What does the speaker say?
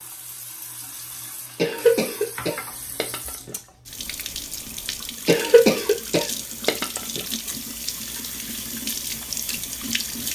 (no speech)